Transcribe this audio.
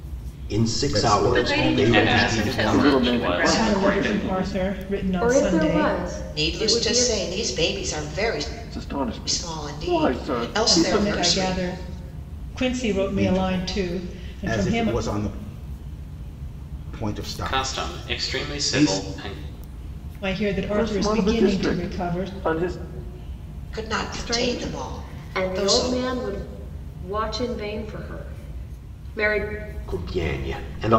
In 6 hours, they would have a little bit parser written on Sunday. Needless to say, these babies are very small indeed. Else they're nursery. I gather Quincy wrote me a line too, and as from him it was on the point of stop. Custom, extremely civil. I hear that Arthur is beginning to recover. Could not contain them all. And the old man would watch in vain for her. Married Kupienia, and